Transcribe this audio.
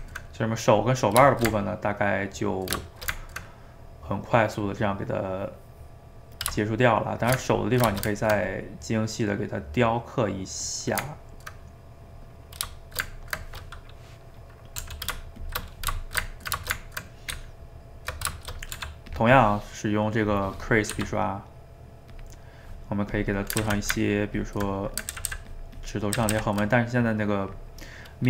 这么手跟手腕的部分呢，大概就很快速的这样给它结束掉了。当然手的地方你可以再精细的给它雕刻一下。同样使用这个 Crease 笔刷，我们可以给它做上一些，比如说指头上的横纹，但是现在那个